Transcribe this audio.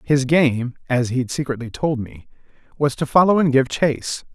His game, as he'd secretly told me, was to follow and give chase,